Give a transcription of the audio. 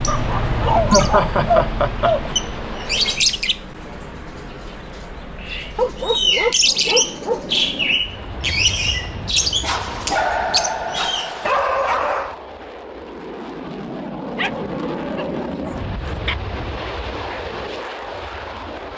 (no speech)